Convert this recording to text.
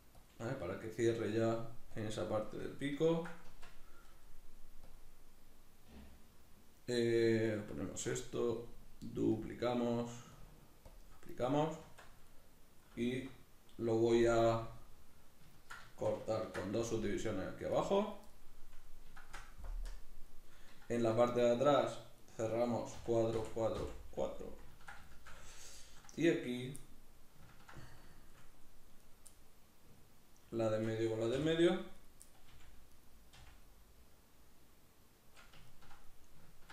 ¿vale? Para que cierre ya en esa parte del pico. Ponemos esto, duplicamos, aplicamos y lo voy a cortar con 2 subdivisiones aquí abajo. En la parte de atrás cerramos 4, 4, 4 y aquí la de medio con la de medio.